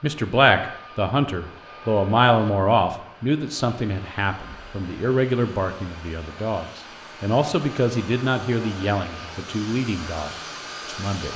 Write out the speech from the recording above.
Mr. Black, the hunter, though a mile or more off, knew that something had happened from the irregular barking of the other dogs, and also because he did not hear the yelling of the two leading dogs. Monday.